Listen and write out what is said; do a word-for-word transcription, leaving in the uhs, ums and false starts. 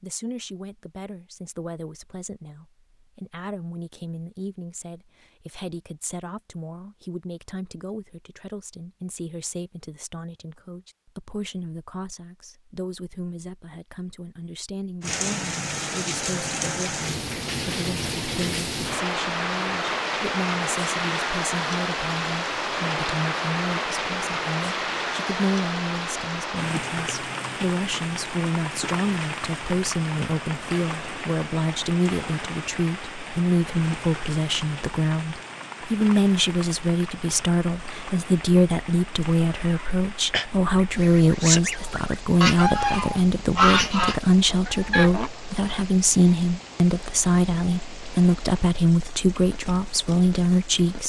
The sooner she went, the better, since the weather was pleasant now. And Adam, when he came in the evening, said if Hetty could set off tomorrow, he would make time to go with her to Treddleston and see her safe into the Stoniton coach. A portion of the Cossacks, those with whom Mazeppa had come to an understanding beforehand, were disposed to go with her, but the rest was clearly fixation and knowledge that now necessity was pressing hard upon her, and the time of the night was pressing hard. She could no longer rest in this blindness. The Russians, who were not strong enough to oppose him in the open field, were obliged immediately to retreat and leave him in full possession of the ground. Even then she was as ready to be startled as the deer that leaped away at her approach. Oh, how dreary it was, the thought of going out at the other end of the wood into the unsheltered road without having seen him, end of the side alley, and looked up at him with two great drops rolling down her cheeks.